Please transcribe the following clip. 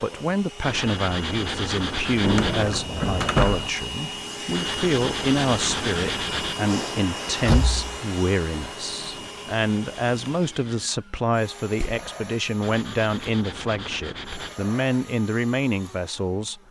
But when the passion of our youth is impugned as idolatry, we feel in our spirit an intense weariness. And as most of the supplies for the expedition went down in the flagship, the men in the remaining vessels